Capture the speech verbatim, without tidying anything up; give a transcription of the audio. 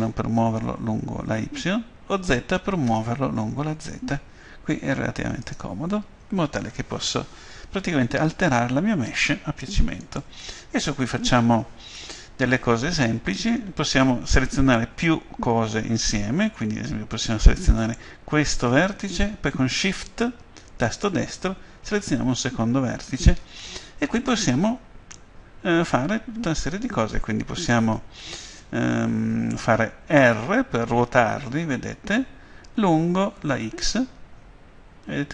per muoverlo lungo la Y o Z per muoverlo lungo la Z. Qui è relativamente comodo, in modo tale che posso praticamente alterare la mia mesh a piacimento. Adesso qui facciamo delle cose semplici, possiamo selezionare più cose insieme, quindi ad esempio possiamo selezionare questo vertice, poi con Shift, tasto destro, selezioniamo un secondo vertice e qui possiamo eh, fare tutta una serie di cose, quindi possiamo ehm, fare R per ruotarli, vedete, lungo la X, vedete?